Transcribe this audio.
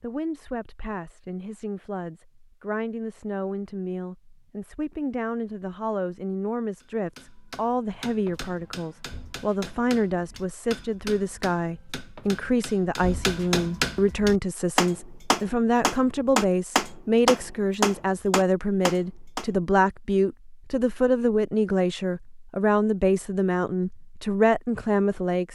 The wind swept past in hissing floods, grinding the snow into meal, and sweeping down into the hollows in enormous drifts all the heavier particles, while the finer dust was sifted through the sky, increasing the icy gloom. Returned to Sissons, and from that comfortable base made excursions as the weather permitted to the Black Butte, to the foot of the Whitney Glacier, around the base of the mountain, to Rhett and Klamath Lakes,